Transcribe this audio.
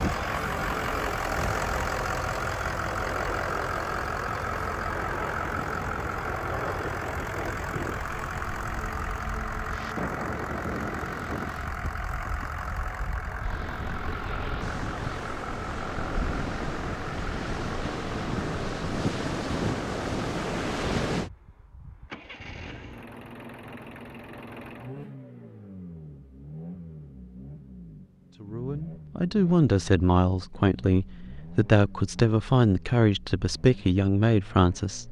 "I do wonder," said Miles, quaintly, "that thou couldst ever find the courage to bespeak a young maid, Francis.